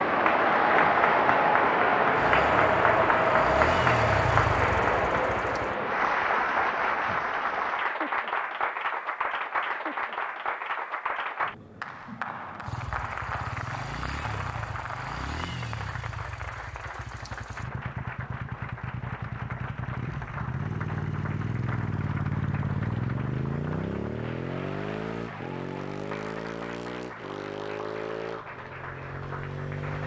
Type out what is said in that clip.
(no speech)